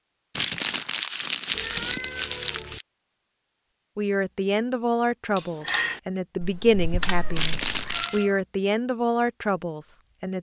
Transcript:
We are at the end of all our troubles, and at the beginning of happiness. We are at the end of all our troubles, and at